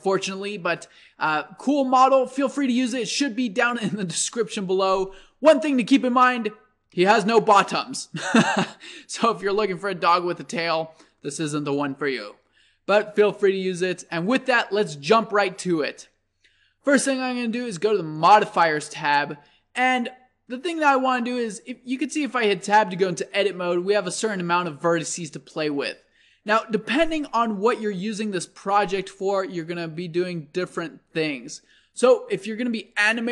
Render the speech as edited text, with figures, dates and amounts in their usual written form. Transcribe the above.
fortunately, but cool model. Feel free to use it. It should be down in the description below. One thing to keep in mind, he has no bottoms. So if you're looking for a dog with a tail, this isn't the one for you. But feel free to use it. And with that, let's jump right to it. First thing I'm going to do is go to the modifiers tab. And the thing that I want to do is, if you can see if I hit tab to go into edit mode, we have a certain amount of vertices to play with. Now, depending on what you're using this project for, you're going to be doing different things. So if you're going to be animating